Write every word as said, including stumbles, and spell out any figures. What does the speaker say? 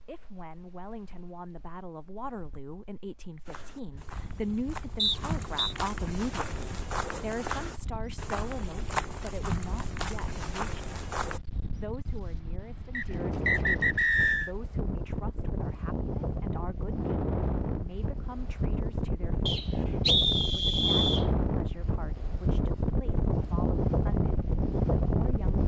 If when Wellington won the Battle of Waterloo in eighteen fifteen, the news had been telegraphed off immediately, there are some stars so remote that it would not yet have reached them. Those who are nearest and dearest to us, those whom we trust with our happiness and our good name, may become traitors to their faith. Was a gathering pleasure party which took place on the following Sunday. The four young